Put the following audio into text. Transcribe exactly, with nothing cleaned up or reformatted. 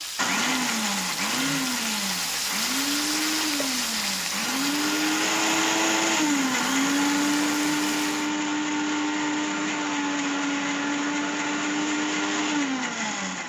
(no speech)